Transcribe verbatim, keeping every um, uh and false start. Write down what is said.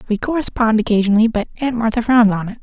We correspond occasionally, but Aunt Martha frowns on it.